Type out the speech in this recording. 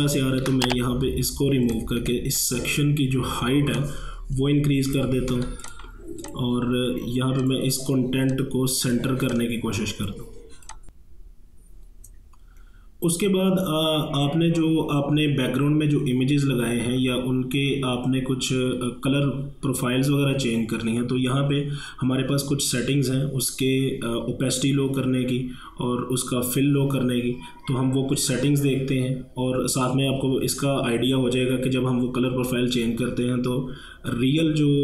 से आ रहा है तो मैं यहाँ पे इसको रिमूव करके इस सेक्शन की जो हाइट है वो इंक्रीज़ कर देता हूँ और यहाँ पे मैं इस कंटेंट को सेंटर करने की कोशिश करता हूँ। उसके बाद आपने जो अपने बैकग्राउंड में जो इमेजेस लगाए हैं या उनके आपने कुछ कलर प्रोफाइल्स वगैरह चेंज करनी है तो यहाँ पे हमारे पास कुछ सेटिंग्स हैं उसके ओपेसिटी लो करने की और उसका फिल लो करने की। तो हम वो कुछ सेटिंग्स देखते हैं और साथ में आपको इसका आइडिया हो जाएगा कि जब हम वो कलर प्रोफाइल चेंज करते हैं तो रियल जो